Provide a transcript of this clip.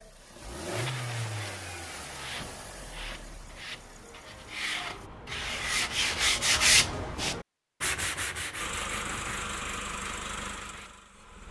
(no speech)